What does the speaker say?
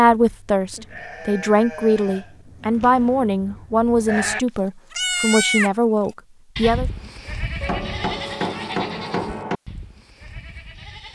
Mad with thirst, they drank greedily, and by morning one was in a stupor from which he never woke. The other